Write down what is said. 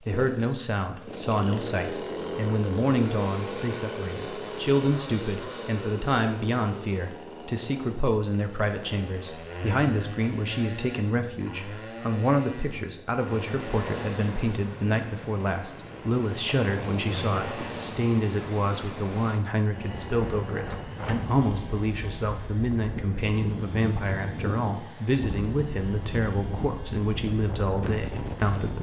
They heard no sound, saw no sight, and when the morning dawned they separated, chilled and stupid, and for the time beyond fear, to seek repose in their private chambers, behind the screen where she had taken refuge. On one of the pictures out of which her portrait had been painted the night before last, Lilith shuddered when she saw it, stained as it was with the wine Heinrich had spilt over it, and almost believed herself the midnight companion of a vampire after all, visiting with him the terrible corpse in which he lived all day. Now that the